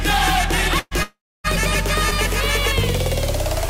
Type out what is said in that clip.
(no speech)